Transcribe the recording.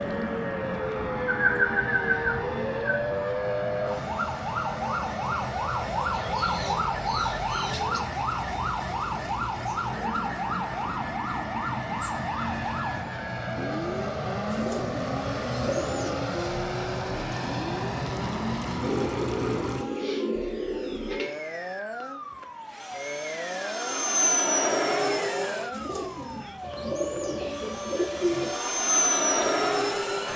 (no speech)